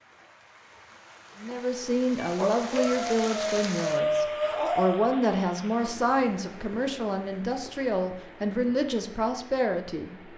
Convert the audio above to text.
Never seen a lovelier village than yours, or one that has more signs of commercial and industrial and religious prosperity.